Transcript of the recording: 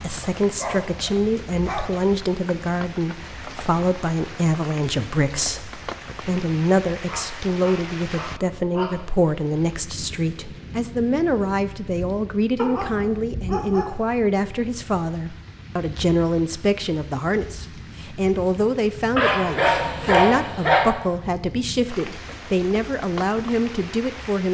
A second struck a chimney and plunged into the garden, followed by an avalanche of bricks. And another exploded with a deafening report in the next street. As the men arrived, they all greeted him kindly and inquired after his father, about a general inspection of the harness. And although they found it right, for not a buckle had to be shifted, they never allowed him to do it for himself.